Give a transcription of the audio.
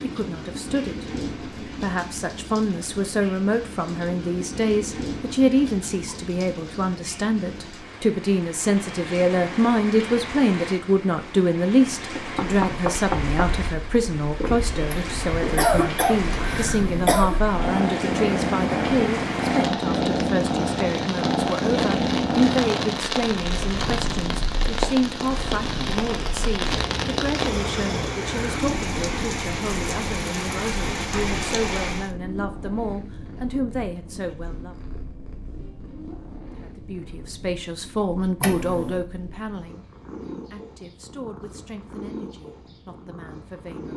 She could not have stood it. Perhaps such fondness was so remote from her in these days that she had even ceased to be able to understand it. To Bettina's sensitively alert mind it was plain that it would not do in the least to drag her suddenly out of her prison or cloister, whichsoever it might be. The singular half-hour under the trees by the pool, spent after the first hysteric moments were over, in vague exclaimings and questions which seemed half frightened in all at sea, but gradually showed that she was talking to a creature wholly other than the Rosalind who had so well known and loved them all, and whom they had so well loved. Beauty of spacious form and good old oaken panelling, active, stored with strength and energy, not the man for vain